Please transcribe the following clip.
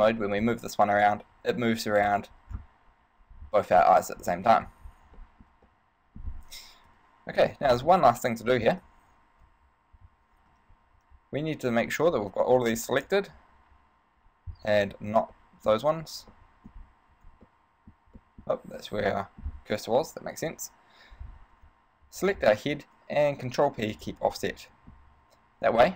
mode, when we move this one around, it moves around both our eyes at the same time. Okay, now there's one last thing to do here. We need to make sure that we've got all of these selected and not those ones. Oh, that's where our cursor was, that makes sense. Select our head and Control P, keep offset. That way